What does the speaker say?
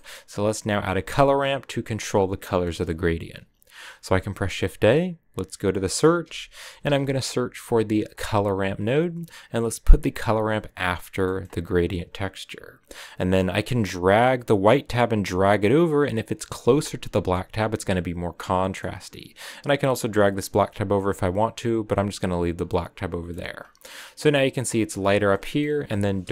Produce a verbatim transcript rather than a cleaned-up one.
So let's now add a color ramp to control the colors of the gradient. So I can press Shift A, let's go to the search, and I'm going to search for the color ramp node, and let's put the color ramp after the gradient texture. And then I can drag the white tab and drag it over, and if it's closer to the black tab, it's going to be more contrasty. And I can also drag this black tab over if I want to, but I'm just going to leave the black tab over there. So now you can see it's lighter up here, and then